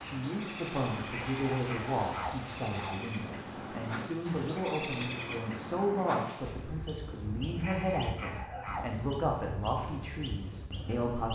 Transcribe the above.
Use the phone to Google where they walked each side of the window, and soon the little opening became so large that the princess could lean her head out there and look up at lofty trees.